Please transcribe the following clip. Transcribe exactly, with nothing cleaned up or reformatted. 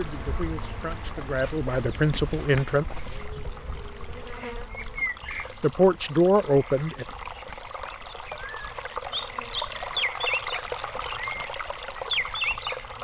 The wheels crunch the gravel by the principal entrance. The porch door opened.